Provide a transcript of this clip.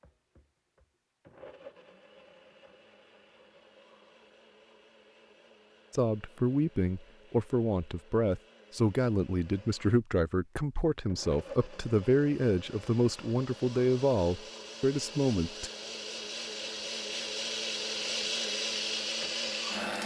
Sobbed for weeping, or for want of breath. So gallantly did Mr. Hoopdriver comport himself up to the very edge of the most wonderful day of all, greatest moment.